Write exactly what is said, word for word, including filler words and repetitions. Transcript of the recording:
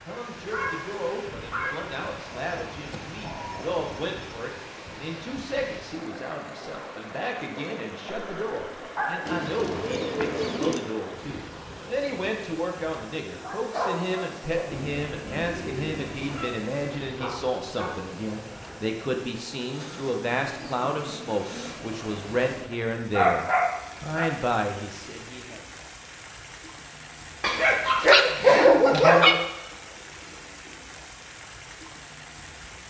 Come on, jerk the door open and plumb down a slab of Jim's meat. The dog went for it, and in two seconds he was out himself and back again and shut the door. And I know he picked the other door too. Then he went to work on the nigger, coaxing him and petting him and asking him if he'd been imagining he saw something again. They could be seen through a vast cloud of smoke, which was red here and there. By and by, he said he had...